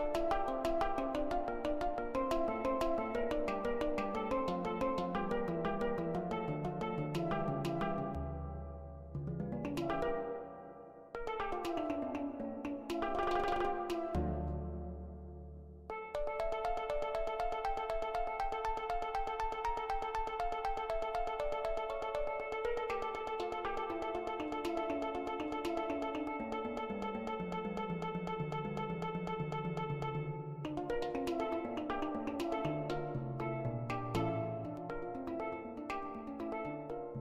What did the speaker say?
(no speech)